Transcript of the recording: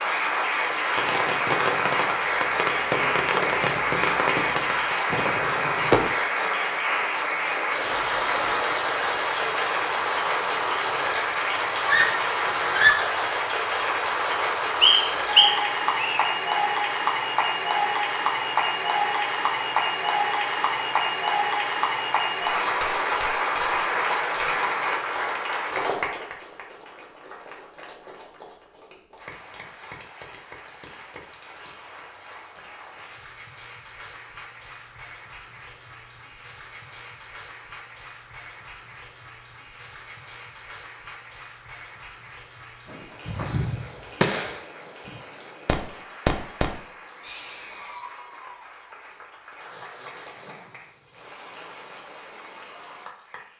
(no speech)